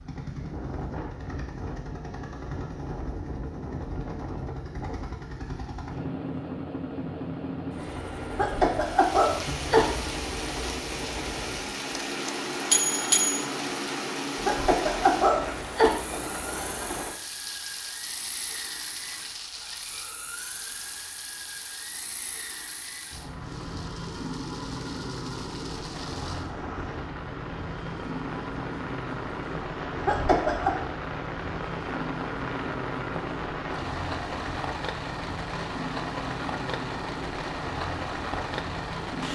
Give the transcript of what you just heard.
(no speech)